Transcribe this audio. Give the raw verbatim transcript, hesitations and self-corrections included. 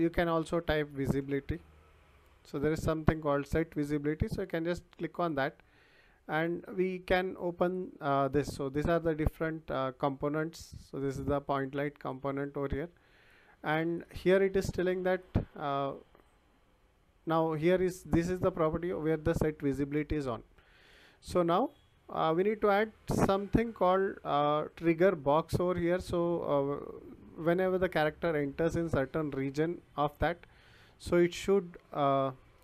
You can also type visibility. So there is something called set visibility. So you can just click on that and we can open uh, this. So these are the different uh, components. So this is the point light component over here, and here it is telling that uh, now here is this is the property where the set visibility is on. So now uh, we need to add something called uh, trigger box over here. So uh, whenever the character enters in certain region of that, so it should uh,